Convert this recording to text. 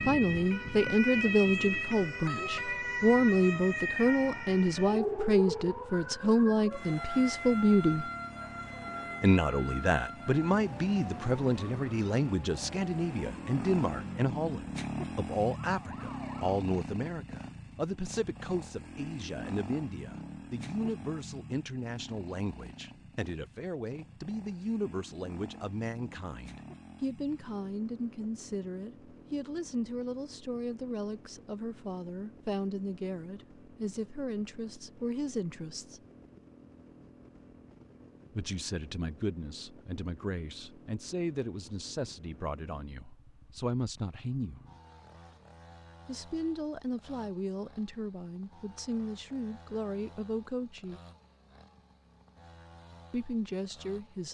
Finally, they entered the village of Cold Branch. Warmly, both the colonel and his wife praised it for its homelike and peaceful beauty. And not only that, but it might be the prevalent and everyday language of Scandinavia and Denmark and Holland, of all Africa, all North America, of the Pacific coasts of Asia and of India, the universal international language, and in a fair way to be the universal language of mankind. He had been kind and considerate. He had listened to her little story of the relics of her father found in the garret, as if her interests were his interests. But you said it to my goodness and to my grace, and say that it was necessity brought it on you, so I must not hang you. The spindle and the flywheel and turbine would sing the shrewd glory of Okochi. Sweeping gesture, his